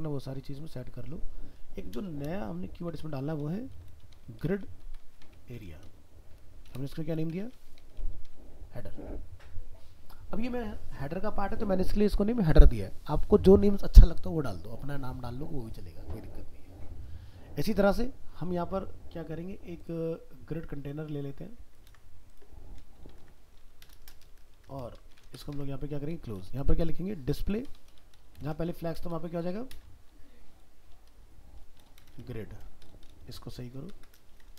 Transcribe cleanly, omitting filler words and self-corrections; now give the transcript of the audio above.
वो सारी चीज़ में सेट कर लो। एक जो नया हमने कीवर्ड इसमें डालना वो है ग्रिड एरिया। हमने इसको क्या नेम दिया? हेडर। अब ये मैं हेडर का पार्ट है तो मैंने इसके लिए इसको नेम हेडर दिया है। आपको जो नेम्स अच्छा लगता है वो डाल दो, अपना नाम डाल लो वो भी चलेगा, कोई दिक्कत नहीं है। इसी तरह से हम यहाँ पर क्या करेंगे, एक ग्रिड कंटेनर ले लेते हैं और इसको हम लोग यहाँ पे क्या करेंगे, क्लोज। यहाँ पर क्या लिखेंगे, डिस्प्ले, जहाँ पहले फ्लैग्स तो वहाँ पे क्या हो जाएगा, ग्रिड। इसको सही करो,